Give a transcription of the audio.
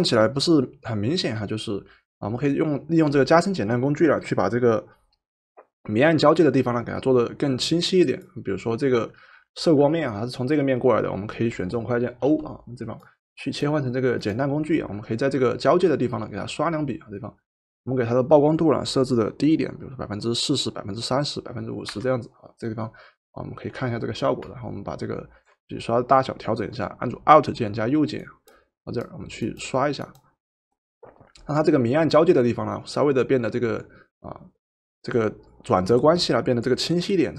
起来不是很明显哈，就是我们可以利用这个加深简单工具去把这个明暗交界的地方呢，给它做的更清晰一点。比如说这个色光面它是从这个面过来的，我们可以选这种快捷键 O 我们这方去切换成这个简单工具我们可以在这个交界的地方呢，给它刷2笔这地方，我们给它的曝光度呢设置的低一点，比如说40%、30%、50%这样子这个地方我们可以看一下这个效果，然后我们把这个笔刷的大小调整一下，按住 Alt 键加右键到这儿，我们去刷一下，让它这个明暗交界的地方呢，稍微的变得这个这个转折关系变得这个清晰一点。